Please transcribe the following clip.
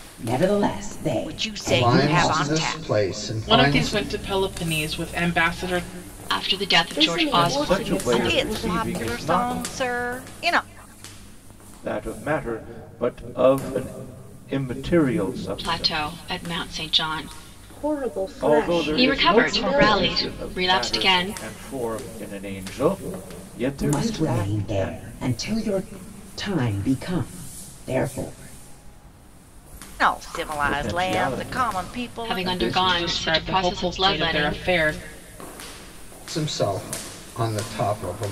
Nevertheless, they... Would you say you have on tap? One of these went to Peloponnese with Ambassador... After the death of George Osborne. It's popular song, sir. You know. That of matter, but of an immaterial substance. Plateau at Mount St. John. Horrible flesh. He recovered, rallied, relapsed again. And form in an angel, yet there must remain there until your time be come. Therefore. No civilized land, the common people. Having undergone such a process of bloodletting. Himself on the top of a